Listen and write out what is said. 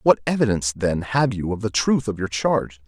What evidence, then, have you of the truth of your charge?